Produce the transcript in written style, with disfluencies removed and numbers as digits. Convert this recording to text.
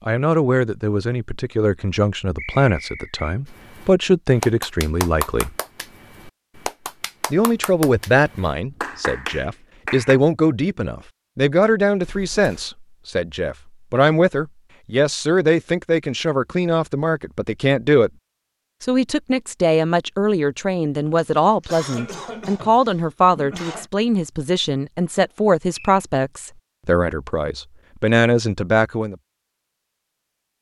I am not aware that there was any particular conjunction of the planets at the time, but should think it extremely likely. The only trouble with that mine, said Jeff, is they won't go deep enough. They've got her down to 3 cents, said Jeff, but I'm with her. Yes, sir, they think they can shove her clean off the market, but they can't do it. So he took next day a much earlier train than was at all pleasant, and called on her father to explain his position and set forth his prospects. Their enterprise, bananas and tobacco in the